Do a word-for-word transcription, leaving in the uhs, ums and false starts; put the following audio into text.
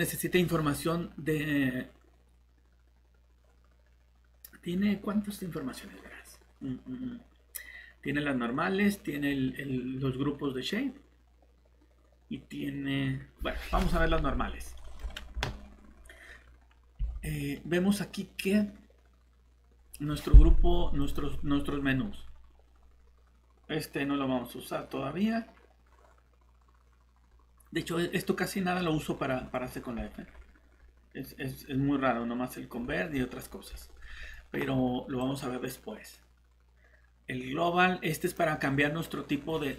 necesita información de... ¿Tiene cuántas informaciones, verás? Mm -mm. Tiene las normales, tiene el, el, los grupos de shape. Y tiene... Bueno, vamos a ver las normales. Eh, vemos aquí que nuestro grupo, nuestros, nuestros menús. Este no lo vamos a usar todavía. De hecho, esto casi nada lo uso para, para C con la F. Es, es, es muy raro, nomás el convert y otras cosas. Pero lo vamos a ver después. El global, este es para cambiar nuestro tipo de,